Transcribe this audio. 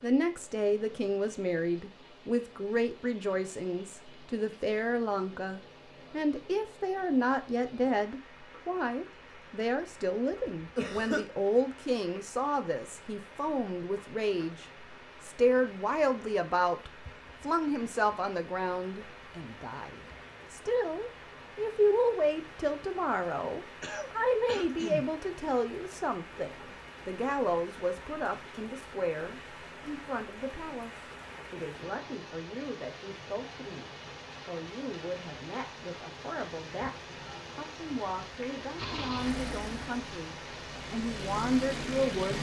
The next day the king was married, with great rejoicings, to the fair Lanka, and if they are not yet dead, why, they are still living. When the old king saw this, he foamed with rage, stared wildly about, flung himself on the ground, and died. Still, if you will wait till tomorrow, I may be able to tell you something. The gallows was put up in the square in front of the palace. It is lucky for you that you spoke to me, or you would have met with a horrible death. Up and walked till he got beyond his own country, and he wandered through a wood